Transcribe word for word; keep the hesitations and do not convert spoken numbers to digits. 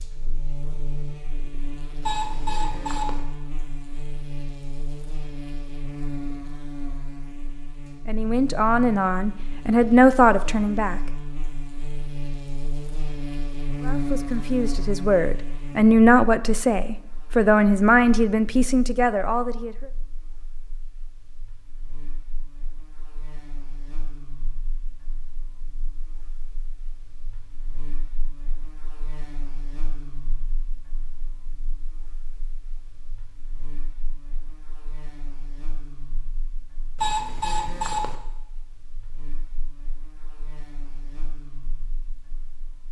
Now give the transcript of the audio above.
And he went on and on, and had no thought of turning back. Ralph was confused at his word, and knew not what to say, for though in his mind he had been piecing together all that he had heard.